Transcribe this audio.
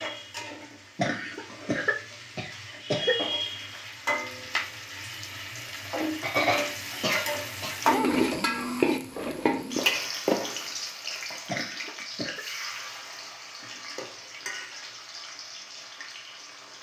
(no speech)